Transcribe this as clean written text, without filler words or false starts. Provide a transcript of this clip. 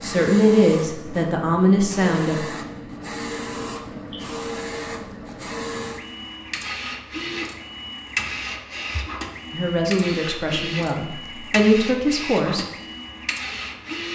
Certain it is that the ominous sound of her resolute expression well, and he took his course